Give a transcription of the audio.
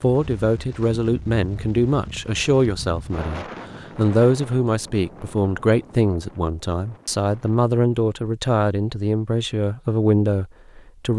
4 devoted, resolute men can do much, assure yourself, madam, and those of whom I speak performed great things at one time. Sighed the mother and daughter, retired into the embrasure of a window to